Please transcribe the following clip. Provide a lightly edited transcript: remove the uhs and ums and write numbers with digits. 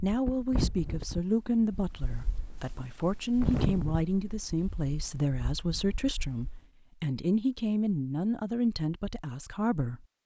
Now will we speak of Sir Lucan the butler, that by fortune he came riding to the same place thereas was Sir Tristram, and in he came in none other intent but to ask harbour.